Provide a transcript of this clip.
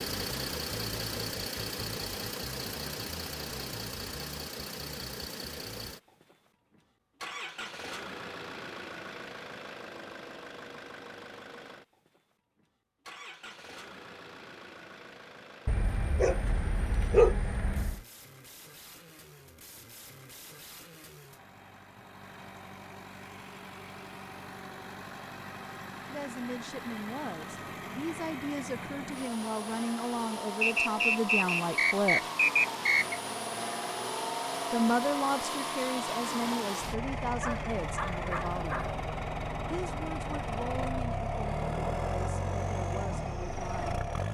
As a midshipman was, these ideas occurred to him while running along over the top of the downlight flare. The mother lobster carries as many as 30,000 eggs under her body. His words went rolling and echoing over the place, but there was no reply.